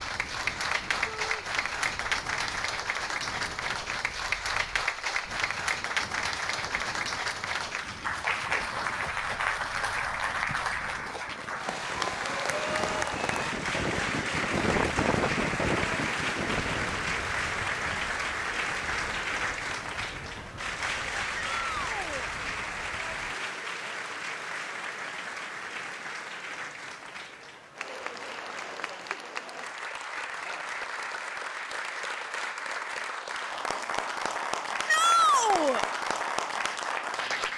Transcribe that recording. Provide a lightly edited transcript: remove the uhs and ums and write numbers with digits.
(no speech)